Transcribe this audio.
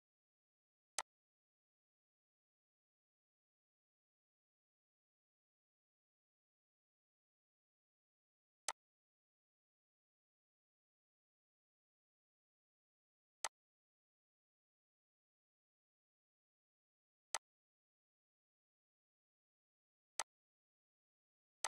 (no speech)